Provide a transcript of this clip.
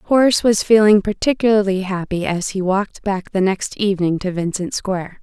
Horace was feeling particularly happy as he walked back the next evening to Vincent Square.